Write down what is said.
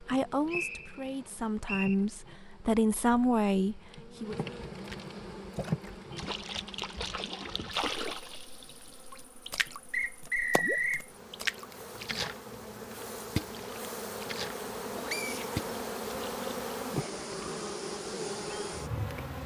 I almost prayed sometimes that in some way he would...